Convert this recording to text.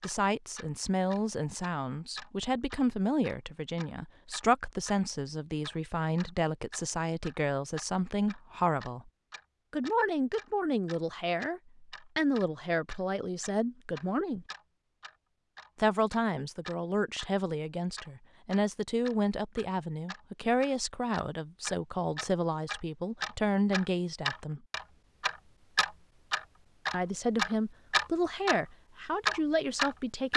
The sights and smells and sounds, which had become familiar to Virginia, struck the senses of these refined, delicate society girls as something horrible. Good morning, little hare." And the little hare politely said, "Good morning." Several times the girl lurched heavily against her, and as the two went up the avenue, a curious crowd of so-called civilized people turned and gazed at them. I said to him, "Little hare, how did you let yourself be taken